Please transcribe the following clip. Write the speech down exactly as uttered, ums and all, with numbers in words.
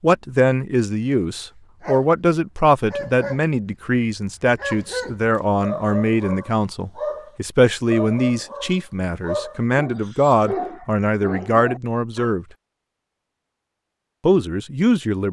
What, then, is the use, or what does it profit that many decrees and statutes thereon are made in the council, especially when these chief matters, commanded of God, are neither regarded nor observed? Posers, use your liberty.